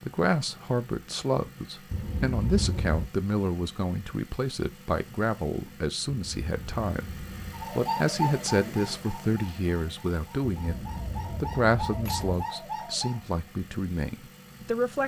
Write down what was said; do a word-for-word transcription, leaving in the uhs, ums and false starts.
The grass harbored slugs, and on this account the miller was going to replace it by gravel as soon as he had time. But as he had said this for thirty years without doing it, the grass and the slugs seemed likely to remain. The reflection